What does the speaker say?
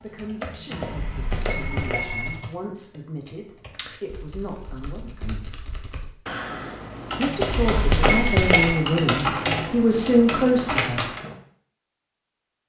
The conviction of his determination once admitted, it was not unwelcome. Mr. Crawford was not only in the room, he was soon close to her.